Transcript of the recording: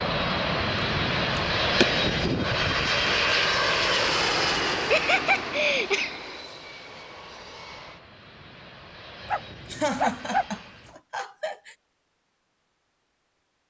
(no speech)